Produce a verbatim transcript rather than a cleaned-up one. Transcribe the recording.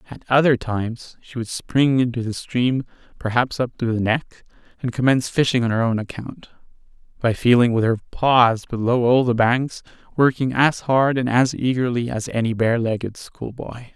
At other times, she would spring into the stream, perhaps up to the neck, and commence fishing on her own account. By feeling with her paws below all the banks, working as hard and as eagerly as any bare-legged schoolboy.